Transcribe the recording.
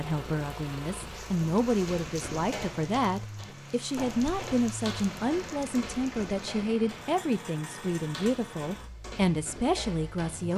help her ugliness, and nobody would have disliked her for that, if she had not been of such an unpleasant temper that she hated everything sweet and beautiful, and especially Graciiosa.